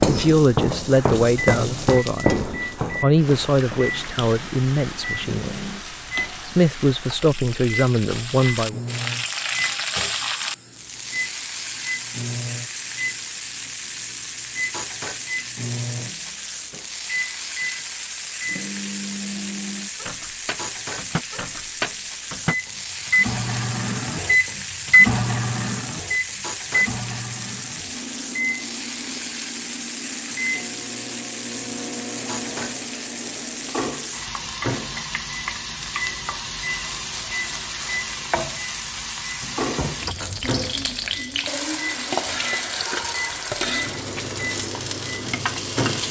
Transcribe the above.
The geologists led the way down the broad aisle, on either side of which towered immense machinery. Smith was for stopping to examine them one by one.